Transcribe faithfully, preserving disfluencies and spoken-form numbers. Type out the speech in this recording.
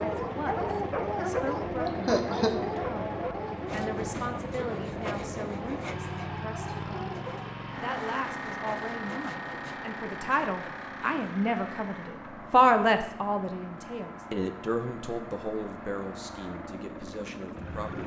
as it was, spoke broken words in a tone, and the responsibilities now so ruthlessly impressed upon me. That last was already mine, and for the title, I have never coveted it, far less all that it entails. In it, Durham told the whole of Beryl's scheme to get possession of the property